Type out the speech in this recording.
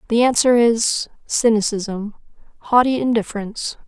The answer is cynicism, haughty indifference.